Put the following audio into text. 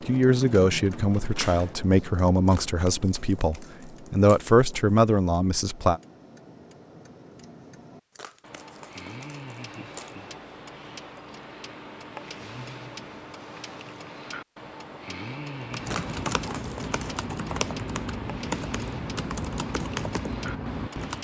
2 years ago she had come with her child to make her home amongst her husband's people, and though at first her mother-in-law, Mrs. Platt,